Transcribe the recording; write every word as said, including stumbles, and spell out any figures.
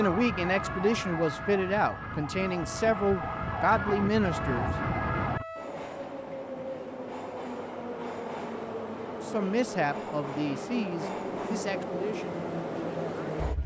In a week, an expedition was fitted out, containing several godly ministers, some mishap of the seas. This expedition